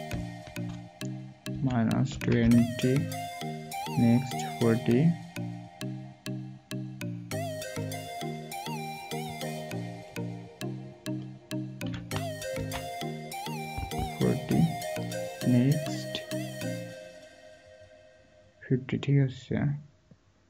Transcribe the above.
minus 20, next 40, next 50 ঠিক আছে